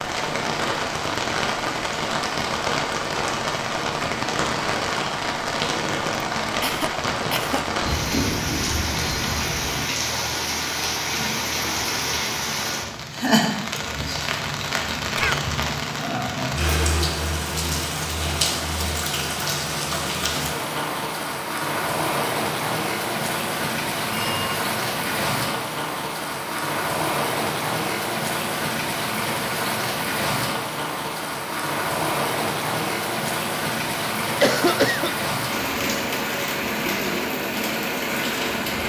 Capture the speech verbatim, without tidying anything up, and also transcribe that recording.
(no speech)